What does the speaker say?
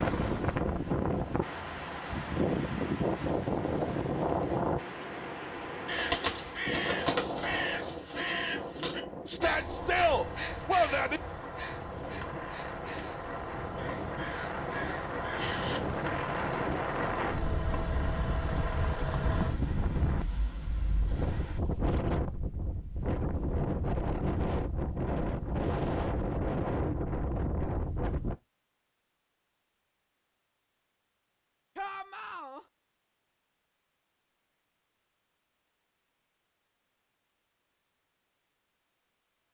Stand still. Well, now this. Come on.